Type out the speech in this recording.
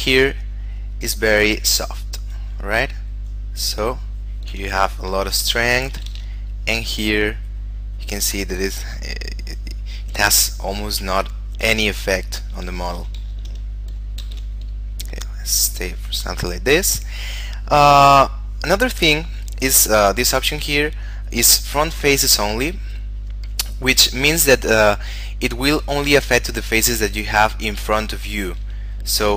here is very soft, right? So here you have a lot of strength, and here you can see that it has almost not any effect on the model. Okay, let's stay for something like this. Another thing is this option here is front faces only, which means that it will only affect the faces that you have in front of you. So